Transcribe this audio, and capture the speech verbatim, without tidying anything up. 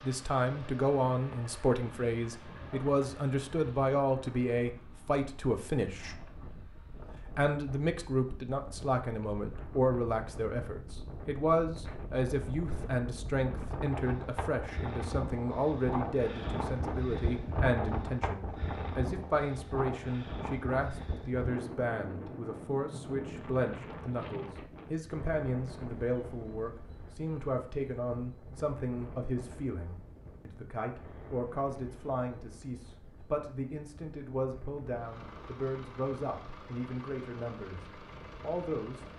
This time, to go on in sporting phrase, it was understood by all to be a fight to a finish. And the mixed group did not slacken a moment or relax their efforts. It was as if youth and strength entered afresh into something already dead to sensibility and intention. As if by inspiration, she grasped the other's band with a force which blenched the knuckles. His companions in the baleful work seemed to have taken on something of his feeling. The kite, or caused its flying to cease, but the instant it was pulled down, the birds rose up in even greater numbers. All those